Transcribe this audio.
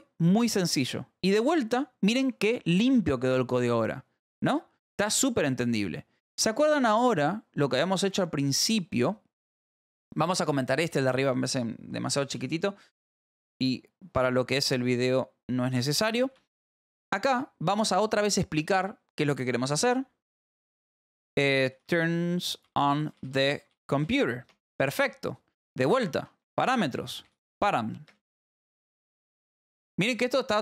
muy sencillo. Y de vuelta, miren qué limpio quedó el código ahora, ¿no? Está súper entendible. ¿Se acuerdan ahora lo que habíamos hecho al principio? Vamos a comentar el de arriba, me parece demasiado chiquitito. Y para lo que es el video no es necesario. Acá vamos a otra vez explicar qué es lo que queremos hacer. Turns on the computer. Perfecto. De vuelta. Parámetros. Param. Miren que esto está